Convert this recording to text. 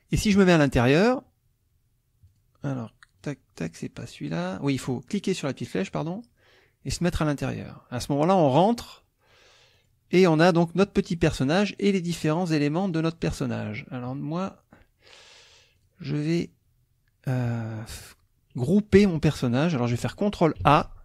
Et si je me mets à l'intérieur, alors, tac, tac, c'est pas celui-là. Oui, il faut cliquer sur la petite flèche, pardon, et se mettre à l'intérieur. À ce moment-là, on rentre, et on a donc notre petit personnage et les différents éléments de notre personnage. Alors moi, je vais grouper mon personnage. Alors je vais faire CTRL A,